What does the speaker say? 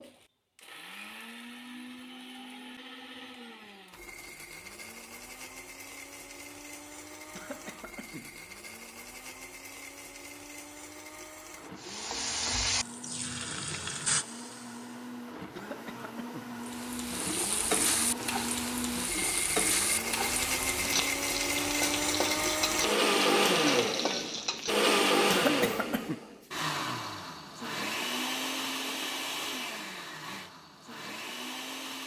(no speech)